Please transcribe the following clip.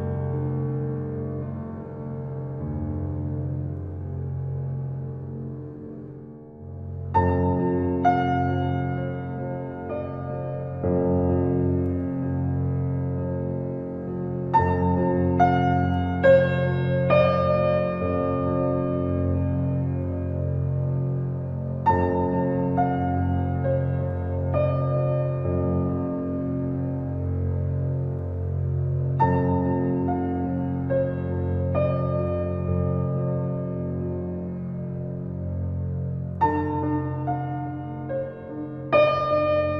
(no speech)